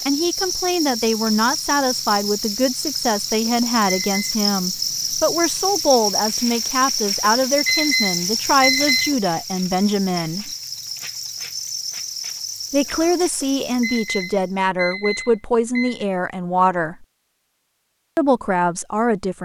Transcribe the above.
and he complained that they were not satisfied with the good success they had had against him, but were so bold as to make captives out of their kinsmen, the tribes of Judah and Benjamin. They clear the sea and beach of dead matter, which would poison the air and water. Crabs are a different